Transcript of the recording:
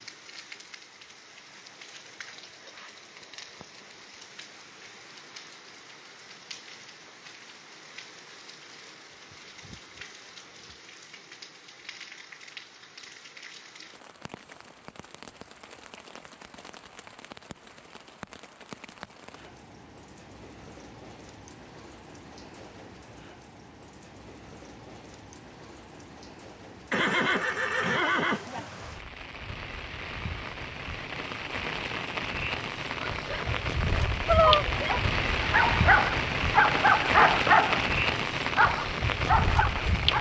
(no speech)